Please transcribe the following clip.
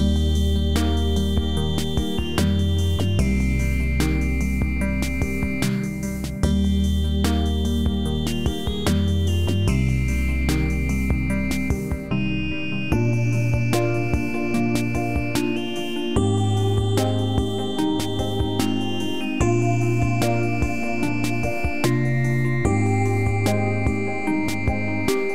(no speech)